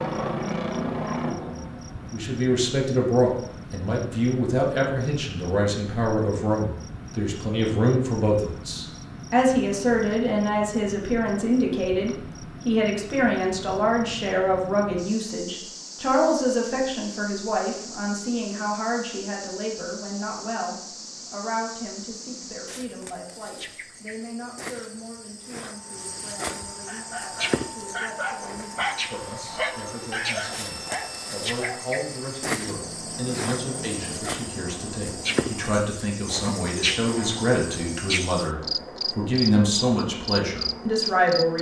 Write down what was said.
We should be respected abroad and might view without apprehension the rising power of Rome. There's plenty of room for both of us. As he asserted, and as his appearance indicated, he had experienced a large share of rugged usage. Charles's affection for his wife, on seeing how hard she had to labor when not well, aroused him to seek their freedom by flight. They may not serve more than 2 ounces of bread in a word called the rest of the world, and as much of Asia as she cares to take. He tried to think of some way to show his gratitude to his mother for giving them so much pleasure. This rivalry